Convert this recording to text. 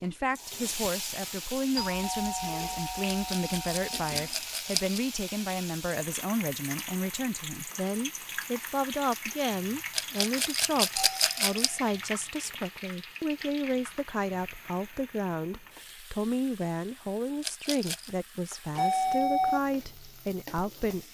In fact, his horse, after pulling the reins from his hands and fleeing from the Confederate fire, had been retaken by a member of his own regiment and returned to him. Then it bobbed up again, only to drop out of sight just as quickly. Quickly raised the kite up off the ground. Tommy ran, holding a string that was fast to the kite, and up and